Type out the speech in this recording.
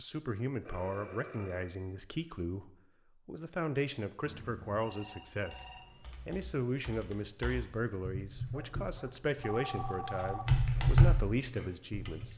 superhuman power of recognizing this key clue was the foundation of Christopher Quarles' success, and his solution of the mysterious burglaries, which caused such speculation for a time, was not the least of his achievements.